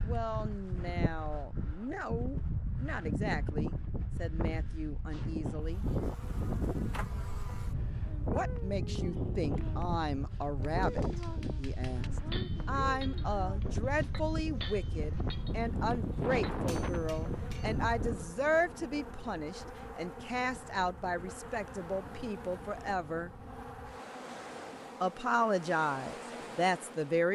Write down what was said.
Well, now, no, not exactly, said Matthew uneasily. What makes you think I'm a rabbit? He asked. I'm a dreadfully wicked and ungrateful girl, and I deserve to be punished and cast out by respectable people forever. Apologize. That's the very